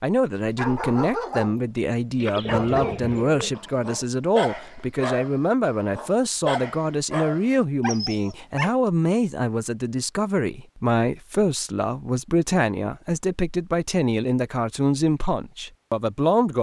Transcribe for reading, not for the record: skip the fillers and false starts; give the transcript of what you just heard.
I know that I didn't connect them with the idea of the loved and worshipped goddesses at all, because I remember when I first saw the goddess in a real human being and how amazed I was at the discovery. My first love was Britannia, as depicted by Tenniel in the cartoons in Punch, of a blonde